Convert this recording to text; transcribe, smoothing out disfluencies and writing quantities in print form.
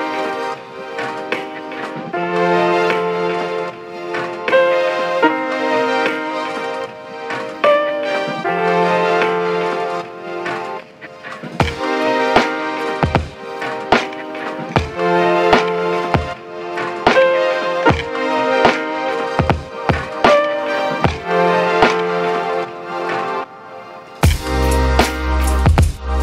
(no speech)